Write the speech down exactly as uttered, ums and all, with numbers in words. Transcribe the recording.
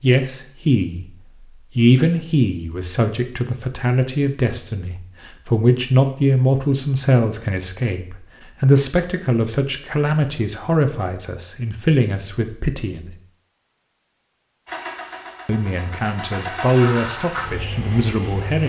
Yes, he, even he, was subject to the fatality of destiny, from which not the immortals themselves can escape, and the spectacle of such calamities horrifies us in filling us with pity in it. We encountered Bulwer Stockfish, the miserable herring